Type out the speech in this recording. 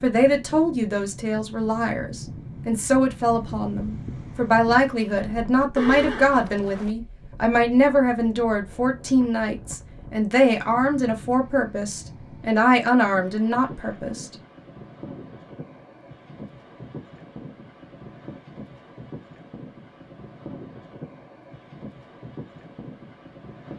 For they that told you those tales were liars, and so it fell upon them. For by likelihood, had not the might of God been with me, I might never have endured 14 nights, and they armed and afore-purposed, and I unarmed and not purposed.